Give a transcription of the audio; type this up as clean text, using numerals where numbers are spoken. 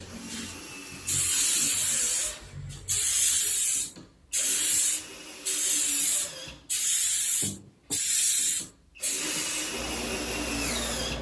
(no speech)